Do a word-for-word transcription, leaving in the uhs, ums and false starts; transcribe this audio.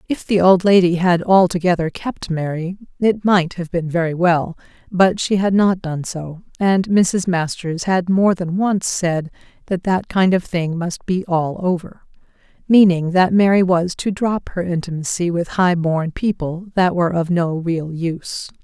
If the old lady had altogether kept Mary, it might have been very well, but she had not done so, and Missus Masters had more than once said that that kind of thing must be all over, meaning that Mary was to drop her intimacy with high-born people that were of no real use.